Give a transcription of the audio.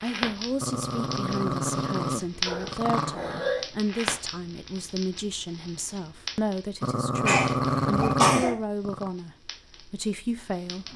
I hear horses feet behind us at Hyacinthia a third time, and this time it was the magician himself. Know that it is true, and will give you a robe of honour, but if you fail,